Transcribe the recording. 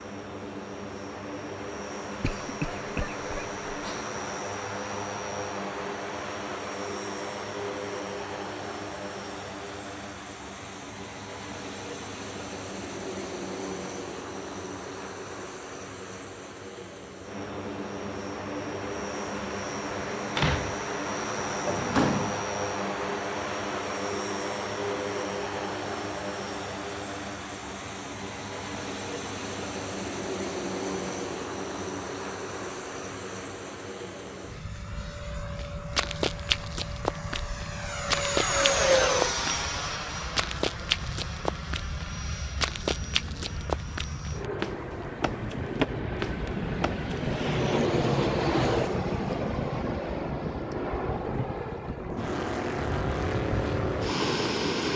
(no speech)